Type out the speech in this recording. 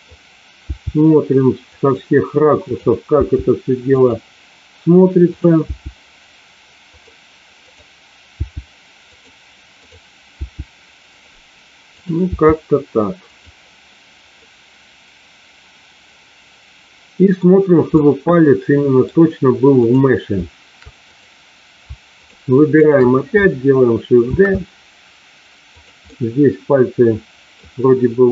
Смотрим со всех ракурсов, как это все дело смотрится. Ну, как-то так. И смотрим, чтобы палец именно точно был в меше. Выбираем опять, делаем Shift-D. Здесь пальцы вроде бы